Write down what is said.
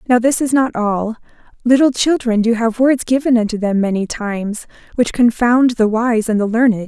Now this is not all. Little children do have words given unto them many times, which confound the wise and the learned.